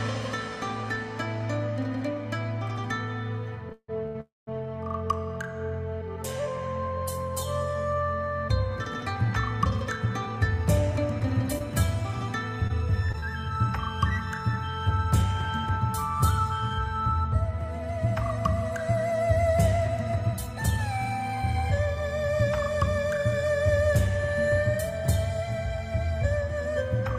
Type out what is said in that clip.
(no speech)